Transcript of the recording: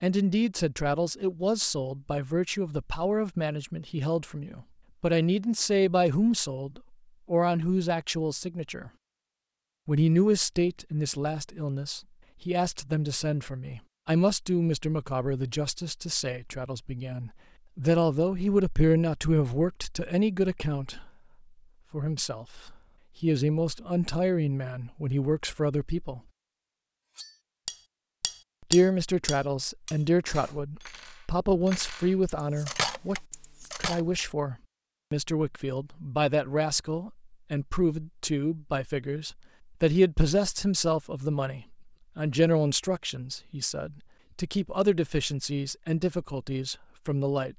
And indeed, said Traddles, it was sold by virtue of the power of management he held from you. But I needn't say by whom sold, or on whose actual signature. When he knew his state in this last illness, he asked them to send for me. I must do Mr. Micawber the justice to say, Traddles began, that although he would appear not to have worked to any good account for himself, he is a most untiring man when he works for other people. Dear Mr. Traddles and dear Trotwood, Papa once free with honor, what could I wish for? Mr. Wickfield, by that rascal, and proved, too, by figures, that he had possessed himself of the money, on general instructions, he said, to keep other deficiencies and difficulties from the light.